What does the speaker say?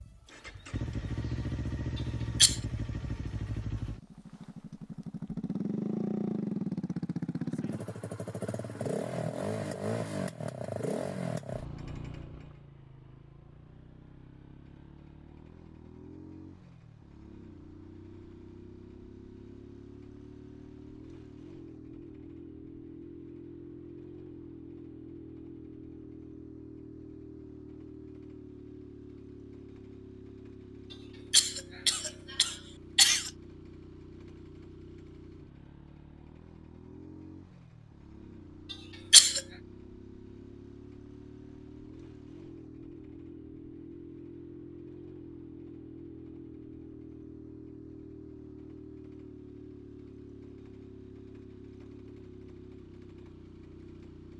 (no speech)